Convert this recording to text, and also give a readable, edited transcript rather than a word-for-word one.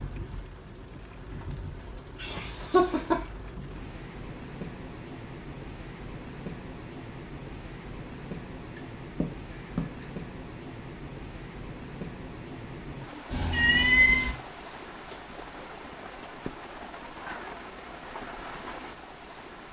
(no speech)